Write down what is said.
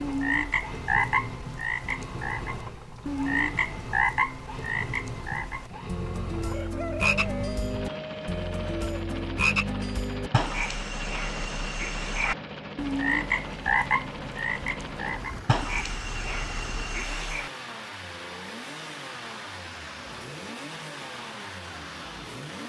(no speech)